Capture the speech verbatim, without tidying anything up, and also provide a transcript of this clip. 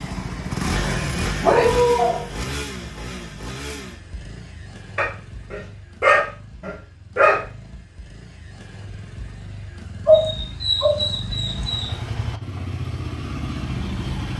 (no speech)